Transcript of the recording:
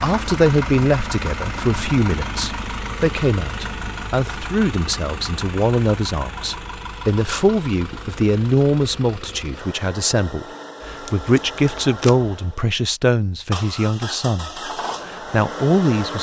After they had been left together for a few minutes, they came out and threw themselves into one another's arms, in the full view of the enormous multitude which had assembled, with rich gifts of gold and precious stones for his youngest son. Now all these were